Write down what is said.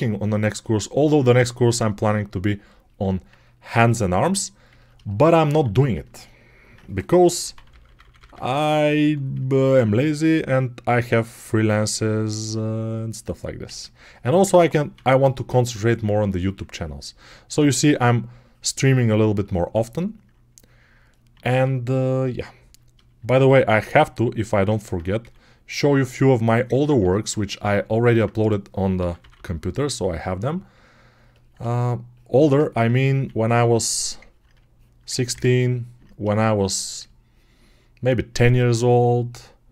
on the next course, although the next course I'm planning to be on hands and arms, but I'm not doing it because I am lazy and I have freelances and stuff like this. And also I want to concentrate more on the YouTube channels. So you see, I'm streaming a little bit more often. And yeah, by the way, I have to, if I don't forget, show you a few of my older works which I already uploaded on the computer, so I have them. Older, I mean when I was 16, when I was maybe 10 years old,